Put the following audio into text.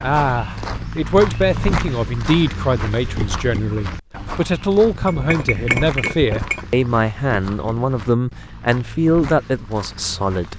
Ah, it won't bear thinking of indeed, cried the matrons generally. But it'll all come home to him, never fear. I lay my hand on one of them and feel that it was solid.